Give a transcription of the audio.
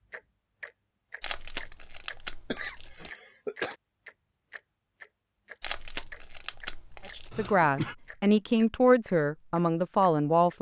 The grass, and he came towards her among the fallen wallflowers.